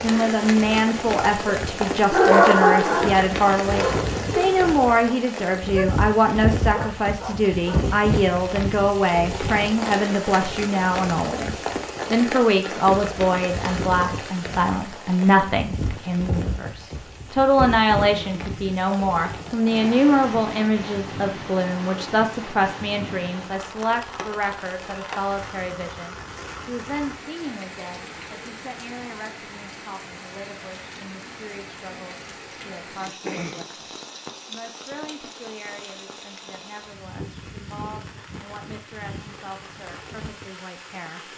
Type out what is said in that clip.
and with a manful effort to be just and generous, he added heartily, "Say no more, he deserves you. I want no sacrifice to duty. I yield and go away, praying heaven to bless you now and always." Then for weeks all was void and black and silent, and nothing in the universe. Total annihilation could be no more. From the innumerable images of gloom which thus oppressed me in dreams, I select the records of a solitary vision. He was then seemingly dead, as he sat nearly erected in his coffin, the weight of which, in mysterious struggles, he had partially lifted. The most thrilling peculiarity of this incident, nevertheless, involved in what Mr. S. himself asserted, perfectly white hair.